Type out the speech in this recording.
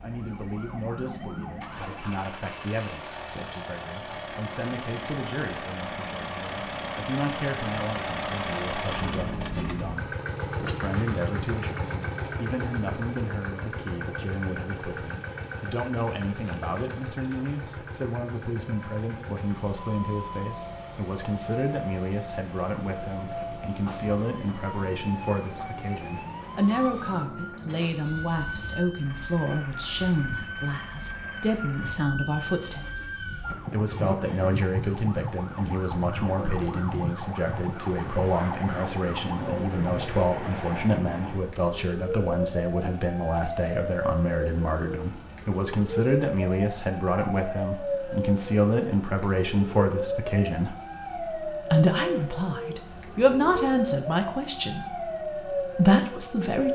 I neither believe nor disbelieve it, but it cannot affect the evidence, said Sir Gregory. Then send the case to the jury, said Mr. Jordan. I do not care for my life until if such injustice can be done. His friend endeavored to assure him. Even had nothing been heard of the key, the jury would have acquitted him. You don't know anything about it, Mr. Emilius? Said one of the policemen present, looking closely into his face. It was considered that Emilius had brought it with him and concealed it in preparation for this occasion. A narrow carpet, laid on the waxed oaken floor which shone like glass, deadened the sound of our footsteps. It was felt that no jury could convict him, and he was much more pitied in being subjected to a prolonged incarceration than even those 12 unfortunate men who had felt sure that the Wednesday would have been the last day of their unmerited martyrdom. It was considered that Emilius had brought it with him and concealed it in preparation for this occasion. And I replied, "You have not answered my question." That was the very